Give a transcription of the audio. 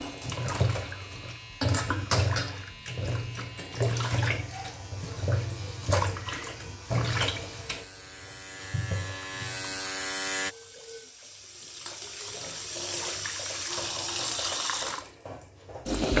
(no speech)